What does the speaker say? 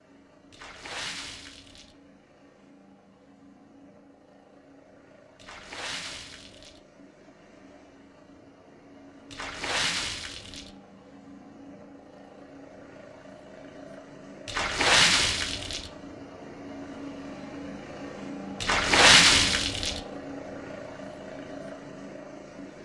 (no speech)